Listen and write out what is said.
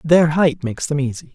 Their height makes them easy.